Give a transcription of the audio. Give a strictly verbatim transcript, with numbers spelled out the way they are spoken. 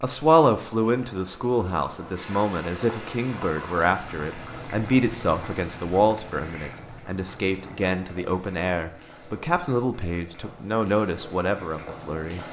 A swallow flew into the schoolhouse at this moment as if a kingbird were after it, and beat itself against the walls for a minute, and escaped again to the open air, but Captain Littlepage took no notice whatever of the flurry.